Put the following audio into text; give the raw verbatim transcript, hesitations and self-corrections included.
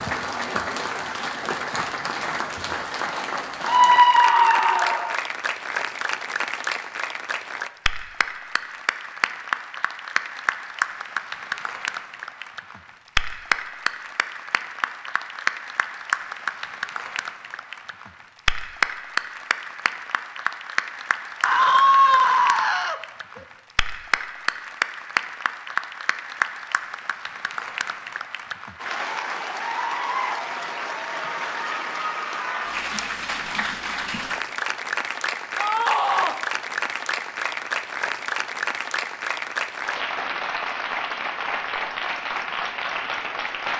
(no speech)